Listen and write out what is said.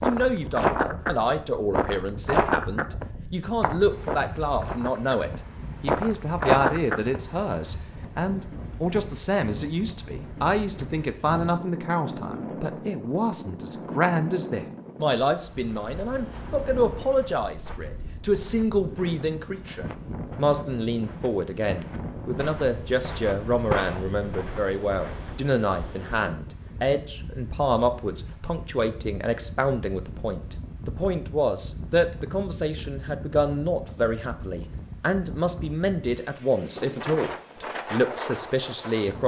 You know you've done wrong, and I, to all appearances, haven't. You can't look at that glass and not know it. He appears to have the idea that it's hers, and all just the same as it used to be. I used to think it fine enough in the Carol's time, but it wasn't as grand as this. My life's been mine, and I'm not going to apologise for it to a single breathing creature. Marston leaned forward again, with another gesture Romoran remembered very well, dinner knife in hand, edge and palm upwards, punctuating and expounding with the point. The point was that the conversation had begun not very happily, and must be mended at once, if at all. He looked suspiciously across